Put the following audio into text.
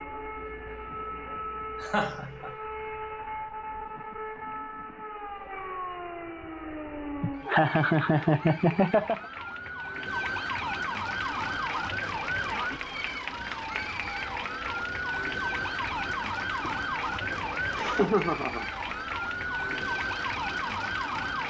(no speech)